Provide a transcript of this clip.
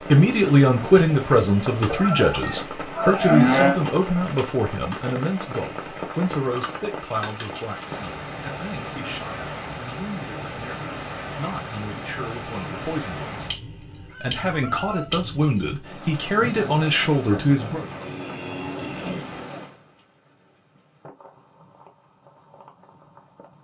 Immediately on quitting the presence of the three judges, Hercules saw them open out before him an immense gulf, whence arose thick clouds of black smoke. At length he shot out, and wounded it with an arrow, not, you may be sure, with one of the poisoned ones. And having caught it thus wounded, he carried it on his shoulder to his brother.